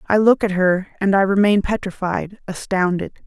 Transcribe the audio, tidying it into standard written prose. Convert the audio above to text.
I look at her, and I remain petrified, astounded.